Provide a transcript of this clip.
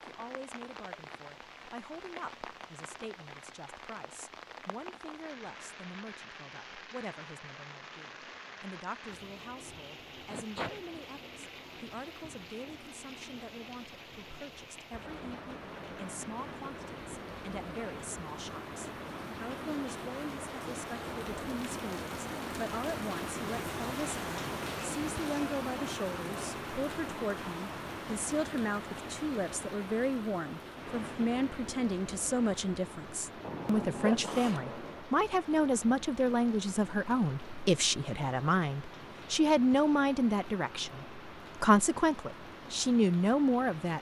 always made a bargain for it by holding up, as a statement of its just price, one finger less than the merchant held up, whatever his number might be. In the doctor's little household, as in very many others, the articles of daily consumption that were wanted were purchased every evening in small quantities and at very small shops. Alcon was rolling his head respectfully between his fingers, but all at once he let fall his hand, seized the young girl by the shoulders, pulled her toward him, and sealed her mouth with 2 lips that were very warm, for a man pretending to so much indifference. With a French family, might have known as much of their languages of her own, if she had had a mind. She had no mind in that direction. Consequently, she knew no more of that